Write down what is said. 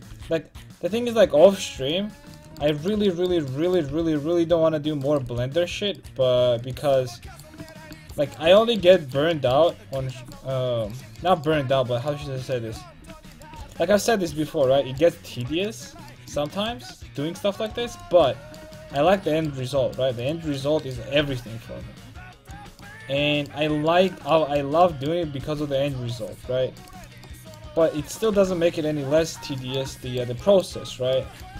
Like, the thing is, like, off stream, I really don't want to do more Blender shit, but because, like, I only get burned out on, not burned out, but how should I say this? Like I've said this before, right? It gets tedious sometimes doing stuff like this, but I like the end result, right? The end result is everything for me. And I love doing it because of the end result, right? But it still doesn't make it any less tedious, the process, right?